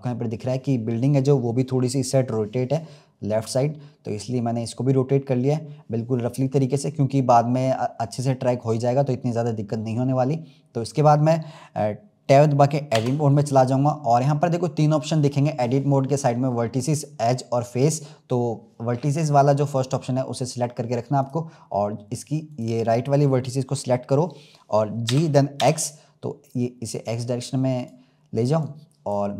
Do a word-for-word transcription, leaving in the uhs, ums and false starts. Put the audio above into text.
यहाँ पर दिख रहा है कि बिल्डिंग है जो वो भी थोड़ी सी इस साइड रोटेट है लेफ़्ट साइड, तो इसलिए मैंने इसको भी रोटेट कर लिया है बिल्कुल रफली तरीके से, क्योंकि बाद में अच्छे से ट्रैक हो ही जाएगा तो इतनी ज़्यादा दिक्कत नहीं होने वाली। तो इसके बाद मैं टैब दबा के एडिट मोड में चला जाऊंगा और यहाँ पर देखो तीन ऑप्शन दिखेंगे एडिट मोड के साइड में, वर्टिसेस, एज और फेस। तो वर्टिसेस वाला जो फर्स्ट ऑप्शन है उसे सिलेक्ट करके रखना आपको और इसकी ये राइट वाली वर्टिसेस को सिलेक्ट करो और जी देन एक्स, तो ये इसे एक्स डायरेक्शन में ले जाओ और